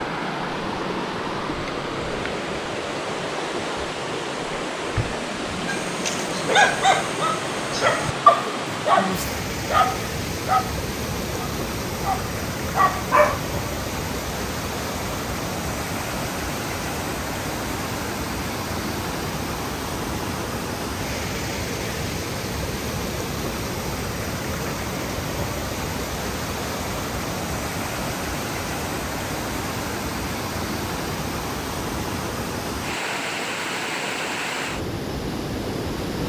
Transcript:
(no speech)